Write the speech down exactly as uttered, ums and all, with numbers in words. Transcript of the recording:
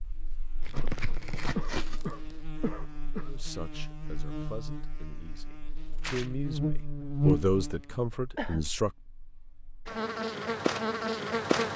such as are pleasant and easy to amuse me, or those that comfort and instruct